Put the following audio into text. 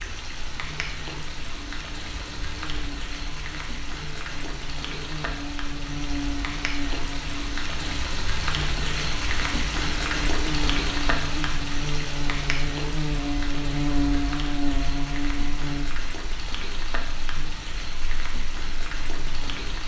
(no speech)